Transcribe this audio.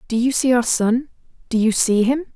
Do you see our son? Do you see him?